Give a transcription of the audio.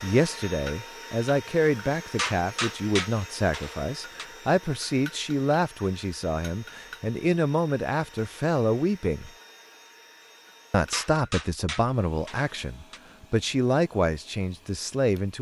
Yesterday, as I carried back the calf which you would not sacrifice, I perceived she laughed when she saw him, and in a moment after fell a-weeping. Not stop at this abominable action, but she likewise changed the slave into